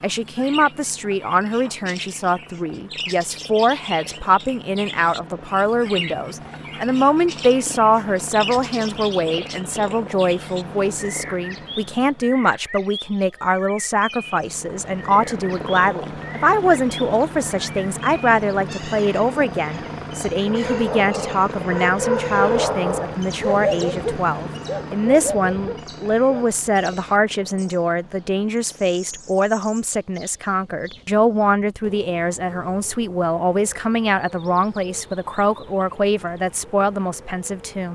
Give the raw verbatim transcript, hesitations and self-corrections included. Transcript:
As she came up the street on her return, she saw three, yes, four heads popping in and out of the parlor windows, and the moment they saw her, several hands were waved and several joyful voices screamed, "We can't do much, but we can make our little sacrifices and ought to do it gladly. If I wasn't too old for such things, I'd rather like to play it over again," said Amy, who began to talk of renouncing childish things at the mature age of twelve. In this one, little was said of the hardships endured, the dangers faced, or the homesickness conquered. Jo wandered through the airs at her own sweet will, always coming out at the wrong place with a croak or a quaver that spoiled the most pensive tune.